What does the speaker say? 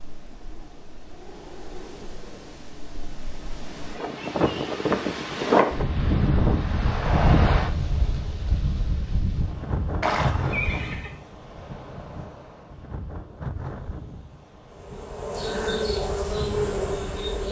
(no speech)